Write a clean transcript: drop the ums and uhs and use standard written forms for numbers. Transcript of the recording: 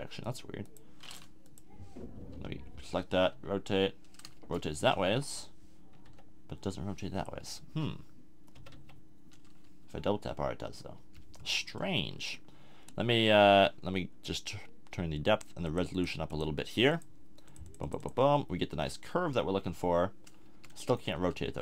direction. That's weird. Let me select that, rotate. Rotates that ways, but it doesn't rotate that ways. If I double tap, it does though. Strange. Let me just turn the depth and the resolution up a little bit here. Boom, boom, boom, boom. We get the nice curve that we're looking for. Still can't rotate it though.